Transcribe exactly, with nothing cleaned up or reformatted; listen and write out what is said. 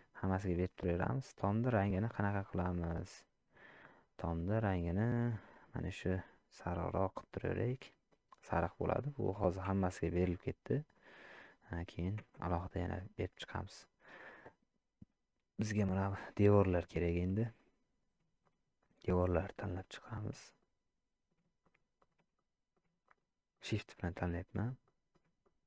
Hammasiga berib turaveramiz. Tomni rangini qanaqa qilamiz? Tomni rangini mana shu sariqroq qilib turaveraylik. Sariq bo'ladi. Bu hozir hammasiga berilib ketdi. Keyin alohida yana berib chiqamiz. Bizga mana devorlar kerak endi. Devorlarni tanlab chiqamiz. Shift bilan tanlayapman.